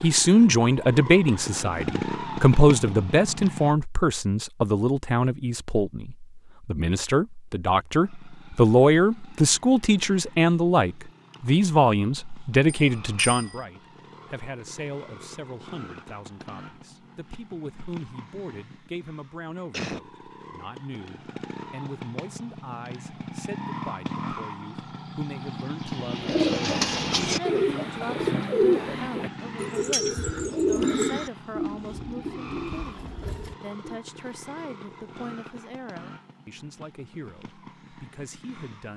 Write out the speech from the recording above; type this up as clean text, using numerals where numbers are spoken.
He soon joined a debating society composed of the best-informed persons of the little town of East Poultney: the minister, the doctor, the lawyer, the school teachers, and the like. These volumes, dedicated to John Bright, have had a sale of several 100,000 copies. The people with whom he boarded gave him a brown overcoat, not new, and with moistened eyes said goodbye to the poor youth whom they had learned to love. The sight of her almost moved him to pity, then touched her side with the point of his arrow. Like a hero, because he had done